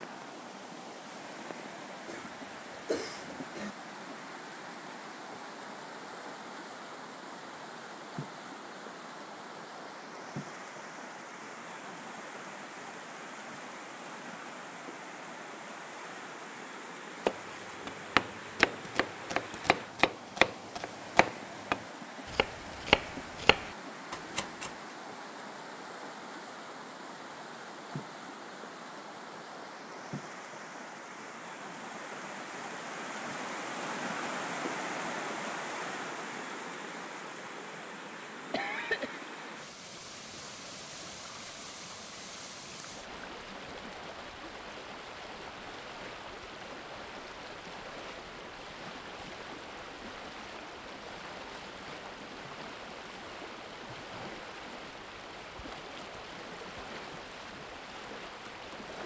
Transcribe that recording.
(no speech)